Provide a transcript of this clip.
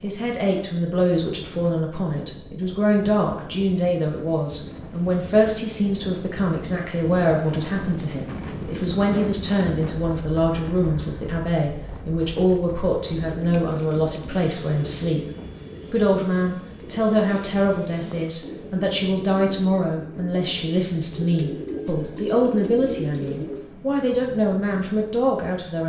His head ached from the blows which had fallen upon it. It was growing dark, June day though it was, and when first he seems to have become exactly aware of what had happened to him, it was when he was turned into one of the larger rooms of the Abbaye, in which all were put who had no other allotted place wherein to sleep. Good old man, tell her how terrible death is, and that she will die tomorrow, unless she listens to me. Oh, the old nobility, I mean. Why, they don't know a man from a dog out of their